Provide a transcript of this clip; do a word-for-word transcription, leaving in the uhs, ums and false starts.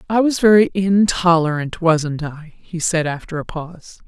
"I was very intolerant, wasn't I?" he said after a pause.